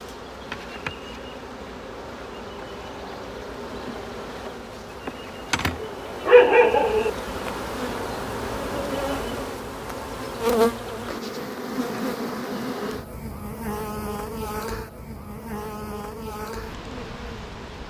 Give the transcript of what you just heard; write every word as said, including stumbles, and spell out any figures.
(no speech)